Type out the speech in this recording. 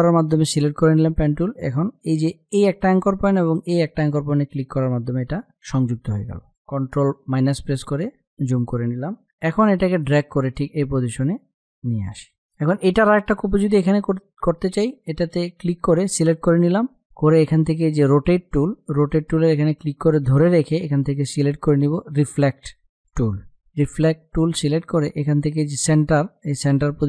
করার মাধ্যমে সিলেক্ট করে নিলাম পেন টুল। এখন এই যে এই একটা অ্যাঙ্কর পয়েন্ট এবং এই একটা অ্যাঙ্কর পয়েন্টে ক্লিক করার মাধ্যমে এটা সংযুক্ত হয়ে গেল। কন্ট্রোল মাইনাস প্রেস করে জুম করে নিলাম। এখন এটাকে ড্র্যাগ করে ঠিক এই পজিশনে নিয়ে আসি। এখন এটার আরেকটা কপি যদি এখানে করতে চাই, এটাতে ক্লিক করে সিলেক্ট করে নিলাম, করে এখান থেকে যে রোটেট টুলের এখানে ক্লিক করে ধরে রেখে এখান থেকে সিলেক্ট করে নিব রিফ্লেক্ট টুল সিলেক্ট করে এখান থেকে যে সেন্টার, এই সেন্টার